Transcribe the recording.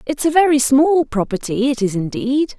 It's a very small property, it is indeed.